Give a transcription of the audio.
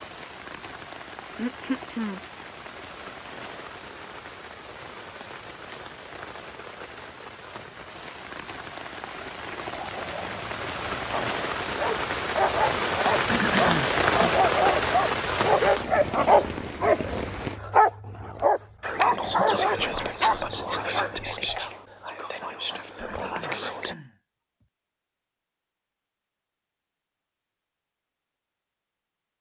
(no speech)